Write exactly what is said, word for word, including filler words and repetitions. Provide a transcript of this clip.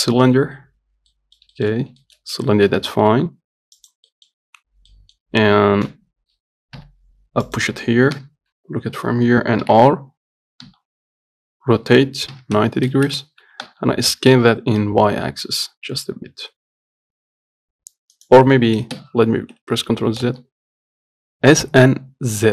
cylinder. Okay, cylinder, that's fine. And I'll push it here. Look at from here and R. Rotate ninety degrees. And I scale that in y-axis just a bit. Or maybe let me press Control Z. S and Z.